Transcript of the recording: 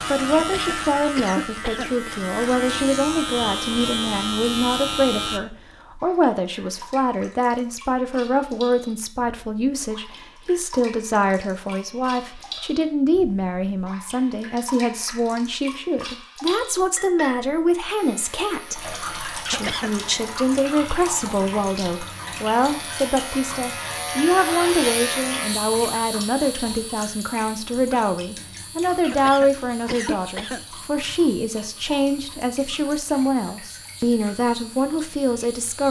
But whether she fell in love with Petruchio, or whether she was only glad to meet a man who was not afraid of her, or whether she was flattered that, in spite of her rough words and spiteful usage, he still desired her for his wife, she did indeed marry him on Sunday, as he had sworn she should. "That's what's the matter with Hannah's cat," cheerfully chipped in the irrepressible Waldo. "Well," said Baptista, "you have won the wager, and I will add another 20,000 crowns to her dowry. Another dowry for another daughter, for she is as changed as if she were someone else. Meaner that of one who feels a discouragement